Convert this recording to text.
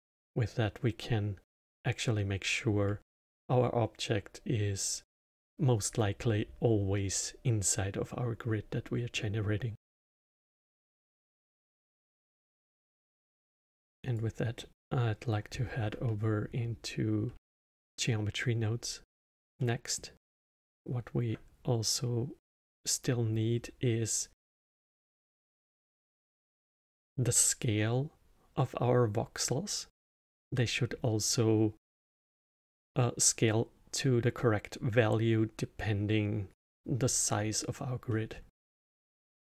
with that we can actually make sure our object is most likely always inside of our grid that we are generating. And with that, I'd like to head over into geometry nodes. Next, what we also still need is the scale of our voxels. They should also scale to the correct value depending the size of our grid.